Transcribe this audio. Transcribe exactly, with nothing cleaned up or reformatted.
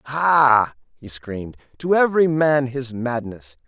"Ha!" he screamed. "To every man his madness.